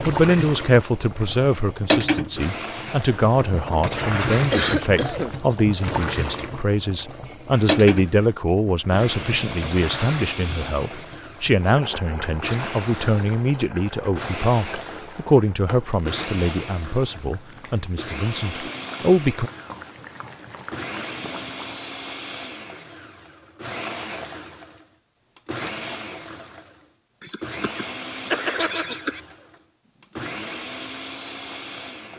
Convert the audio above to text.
But Belinda was careful to preserve her consistency and to guard her heart from the dangerous effect of these enthusiastic praises, and as Lady Delacour was now sufficiently re-established in her health, she announced her intention of returning immediately to Oakley Park, according to her promise to Lady Anne Percival and to Mr. Vincent.